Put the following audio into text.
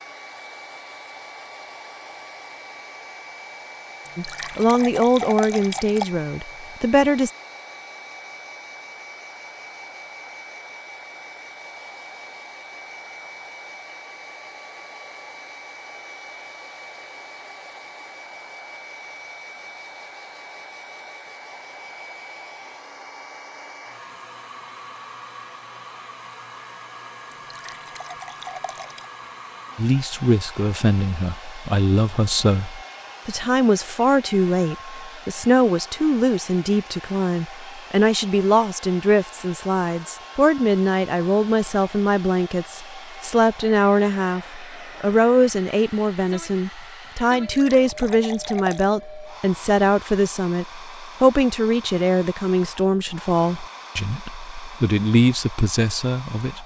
along the old Oregon Stage Road, the better to least risk of offending her. I love her so. The time was far too late. The snow was too loose and deep to climb, and I should be lost in drifts and slides. Toward midnight I rolled myself in my blankets, slept an hour and a half, arose and ate more venison, tied 2 days' provisions to my belt, and set out for the summit, hoping to reach it ere the coming storm should fall. That it leaves the possessor of it